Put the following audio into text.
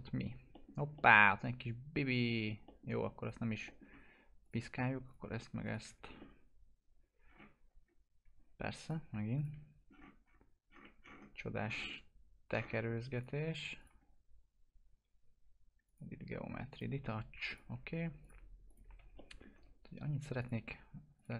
Mi? Hoppá, ott egy kis bibi. Jó, akkor ezt nem is piszkáljuk, akkor ezt meg ezt. Persze, megint. Csodás tekerőzgetés. Edit Geometry, Detach, oké. Annyit szeretnék